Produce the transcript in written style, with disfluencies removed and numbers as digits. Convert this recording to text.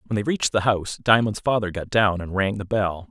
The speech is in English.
When they reached the house, Diamond's father got down and rang the bell.